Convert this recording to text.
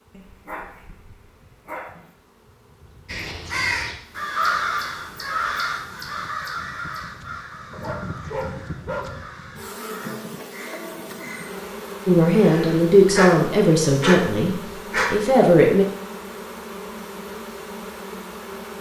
Your hand on the Duke's arm ever so gently, if ever it may.